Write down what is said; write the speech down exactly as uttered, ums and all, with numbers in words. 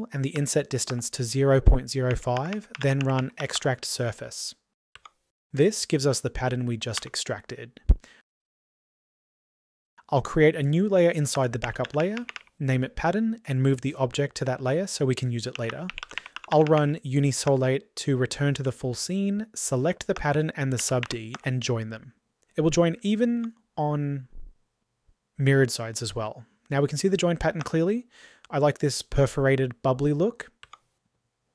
and the inset distance to zero point zero five, then run extract surface. This gives us the pattern we just extracted. I'll create a new layer inside the backup layer, name it pattern, and move the object to that layer so we can use it later. I'll run unisolate to return to the full scene, select the pattern and the sub D, and join them. It will join even on mirrored sides as well. Now we can see the join pattern clearly. I like this perforated bubbly look.